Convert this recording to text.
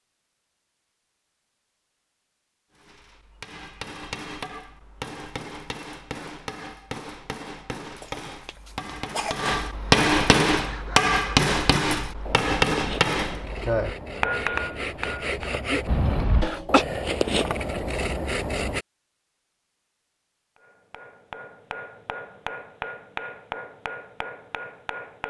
Okay.